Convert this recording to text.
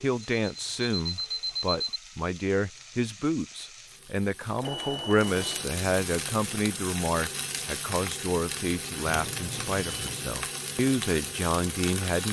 He'll dance soon, but, my dear, his boots." And the comical grimace that had accompanied the remark had caused Dorothy to laugh in spite of herself. She knew that John Dean hadn't